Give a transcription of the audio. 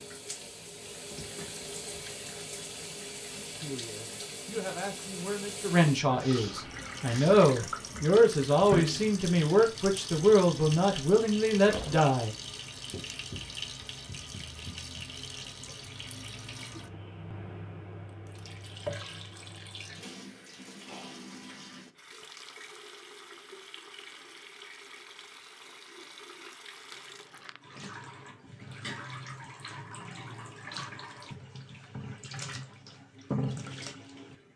You have asked me where Mr. Renshaw is. I know. Yours has always seemed to me work which the world will not willingly let die.